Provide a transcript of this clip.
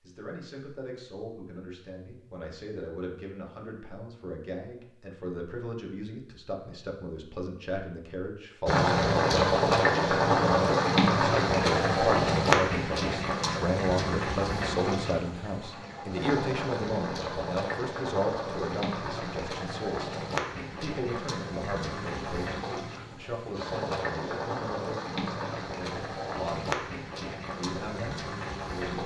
Is there any sympathetic soul who can understand me when I say that I would have given £100 for a gag, and for the privilege of using it to stop my stepmother's pleasant chat in the carriage, following ran along her pleasant, soul-saddened house, in the irritation of the moment, and I first resolved to adopt the suggestion seriously. People returned from the harbor for the occasion. Shuffle of songs.